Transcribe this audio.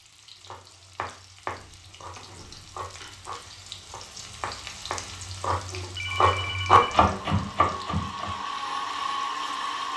(no speech)